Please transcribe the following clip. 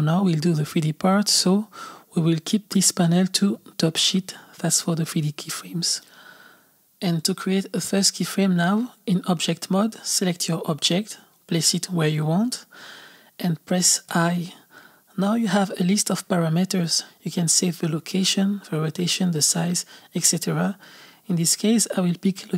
Now we'll do the 3D part, so we will keep this panel to top sheet, that's for the 3D keyframes. And to create a first keyframe now, in object mode, select your object, place it where you want, and press I. Now you have a list of parameters. You can save the location, the rotation, the size, etc. In this case, I will pick